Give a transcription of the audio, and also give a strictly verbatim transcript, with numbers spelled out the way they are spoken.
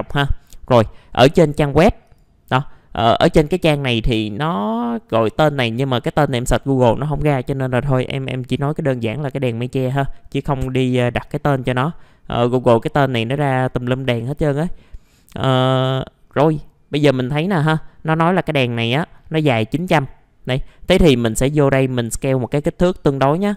ha. Rồi ở trên trang web đó, ở, ở trên cái trang này thì nó gọi tên này, nhưng mà cái tên này em search Google nó không ra, cho nên là thôi em em chỉ nói cái đơn giản là cái đèn mây che ha, chứ không đi đặt cái tên cho nó. Ờ, Google cái tên này nó ra tùm lum đèn hết trơn á. Ờ, rồi bây giờ mình thấy nè ha, nó nói là cái đèn này á nó dài chín trăm. Đây, thế thì mình sẽ vô đây mình scale một cái kích thước tương đối nhá.